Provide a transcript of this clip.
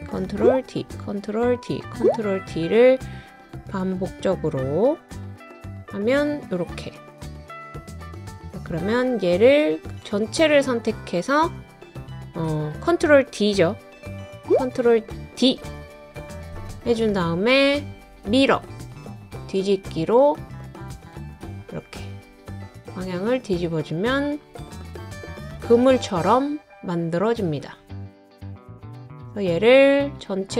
컨트롤 D, 컨트롤 D, 컨트롤 D를 반복적으로 하면 이렇게. 그러면 얘를 전체를 선택해서 컨트롤 D죠. 컨트롤 D 해준 다음에 미러 뒤집기로 이렇게 방향을 뒤집어주면 그물처럼 만들어집니다. 얘를 전체